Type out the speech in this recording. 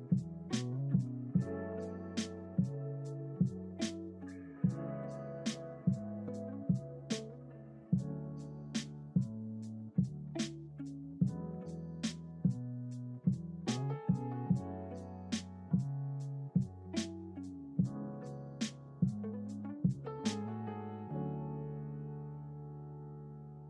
(no speech)